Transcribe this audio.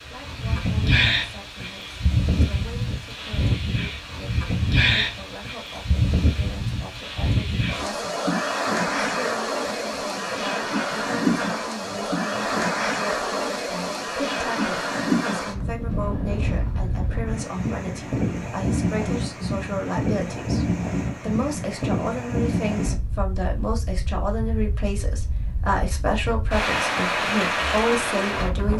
Nature and appearance of vanity are its greatest social liabilities. The most extraordinary things from the most extraordinary places are a special preference with him, always saying or doing